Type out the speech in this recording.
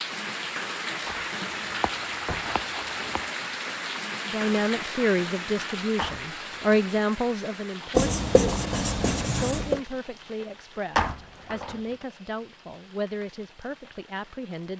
Dynamic theories of distribution are examples of an important truth so imperfectly expressed as to make us doubtful whether it is perfectly apprehended